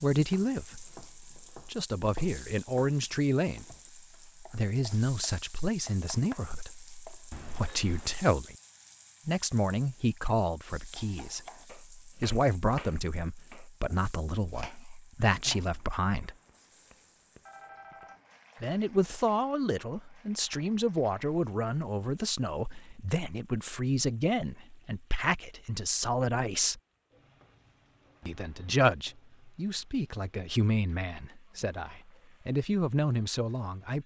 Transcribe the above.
Where did he live? Just above here, in Orange Tree Lane. There is no such place in this neighborhood. What do you tell me? Next morning he called for the keys. His wife brought them to him, but not the little one. That she left behind. Then it would thaw a little, and streams of water would run over the snow. Then it would freeze again and pack it into solid ice. Then to judge. You speak like a humane man, said I, and if you have known him so long, I